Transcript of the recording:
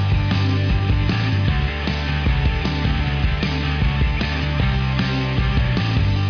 (no speech)